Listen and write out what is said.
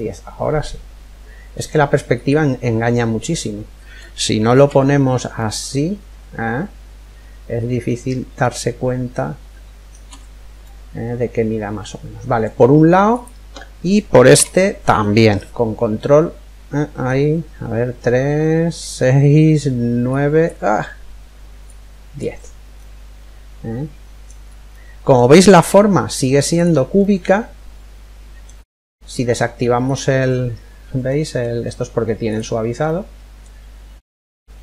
10. Ahora sí. Es que la perspectiva engaña muchísimo. Si no lo ponemos así, es difícil darse cuenta de que mida más o menos. Vale, por un lado y por este también, con control. Ahí, a ver, 3, 6, 9, 10. Como veis, la forma sigue siendo cúbica. Si desactivamos el... ¿Veis? Esto es porque tienen suavizado.